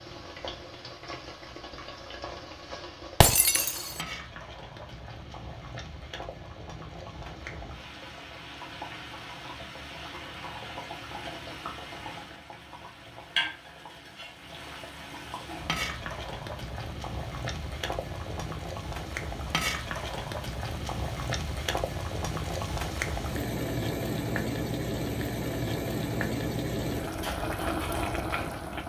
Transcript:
(no speech)